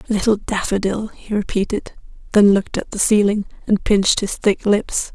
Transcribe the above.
"Little daffodil," he repeated, then looked at the ceiling and pinched his thick lips.